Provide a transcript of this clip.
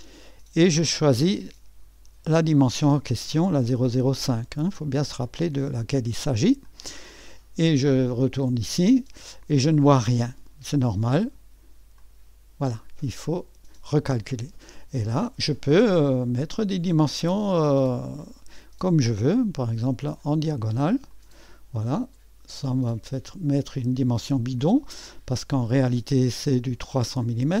Et je choisis la dimension en question, la 0,05. Il faut bien se rappeler de laquelle il s'agit. Et je retourne ici et je ne vois rien. C'est normal. Voilà, il faut recalculer. Et là, je peux mettre des dimensions comme je veux, par exemple en diagonale. Voilà, ça va mettre une dimension bidon, parce qu'en réalité c'est du 300 mm.